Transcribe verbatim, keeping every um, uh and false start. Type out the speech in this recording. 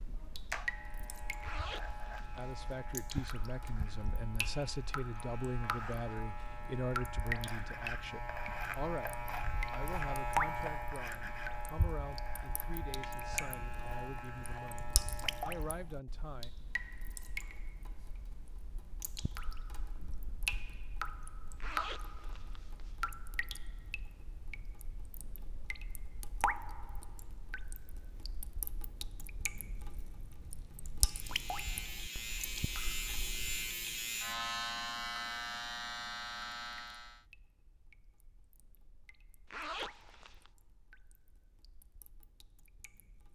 satisfactory piece of mechanism and necessitated doubling of the battery in order to bring it into action. Alright, I will have a contract drawing. Come around in three days and sign it, and I will give you the money. I arrived on time.